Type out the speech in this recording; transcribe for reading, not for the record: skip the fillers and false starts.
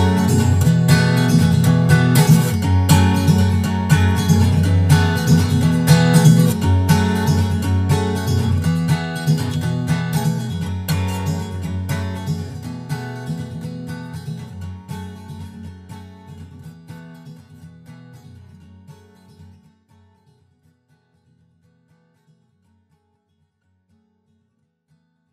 (no speech)